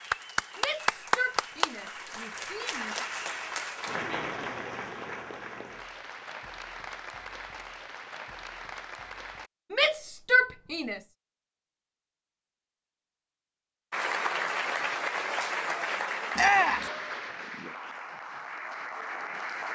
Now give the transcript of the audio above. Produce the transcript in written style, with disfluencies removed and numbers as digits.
Mr. Penis, you fiend! Mr. Penis! Ass!